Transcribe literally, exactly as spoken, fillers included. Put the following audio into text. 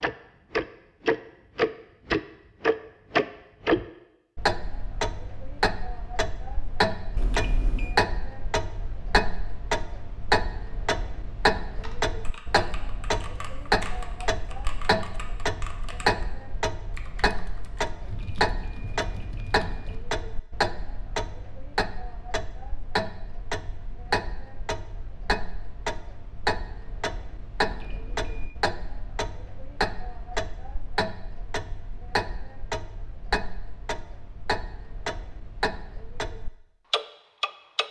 (no speech)